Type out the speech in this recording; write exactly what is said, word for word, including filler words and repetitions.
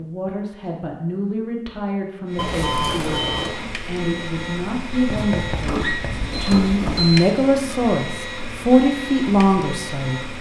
Waters had but newly retired from the faith field, and it would not be wonderful to meet a megalosaurus forty feet long or so,